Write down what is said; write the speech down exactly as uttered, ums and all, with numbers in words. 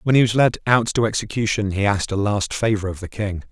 When he was led out to execution, he asked a last favour of the king.